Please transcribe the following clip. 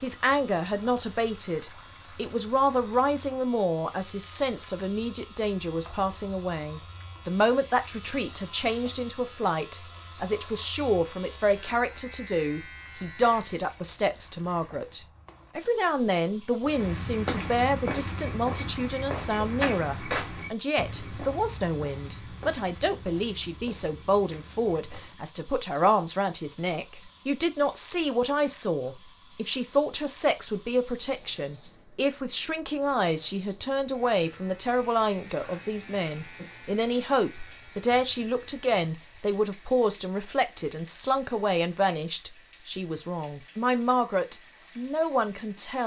His anger had not abated. It was rather rising the more as his sense of immediate danger was passing away. The moment that retreat had changed into a flight, as it was sure from its very character to do, he darted up the steps to Margaret. Every now and then the wind seemed to bear the distant multitudinous sound nearer, and yet there was no wind. But I don't believe she'd be so bold and forward as to put her arms round his neck. You did not see what I saw. If she thought her sex would be a protection, if with shrinking eyes she had turned away from the terrible anger of these men, in any hope that ere she looked again they would have paused and reflected and slunk away and vanished, she was wrong. My Margaret, no one can tell